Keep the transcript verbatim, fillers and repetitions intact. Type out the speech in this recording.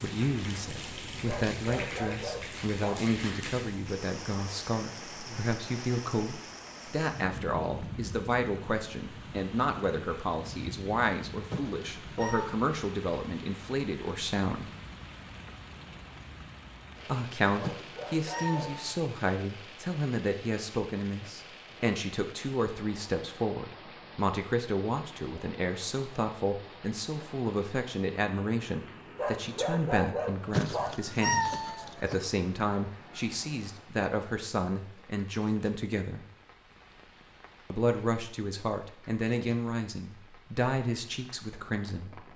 "But you," he said, "with that light dress, and without anything to cover you but that gauze scarf, perhaps you feel cold?" That, after all, is the vital question, and not whether her policy is wise or foolish, or her commercial development inflated or sound. "Ah, Count, he esteems you so highly. Tell him that he has spoken amiss." And she took two or three steps forward. Monte Cristo watched her with an air so thoughtful and so full of affectionate admiration that she turned back and grasped his hand. At the same time she seized that of her son and joined them together. The blood rushed to his heart, and then again rising, dyed his cheeks with crimson.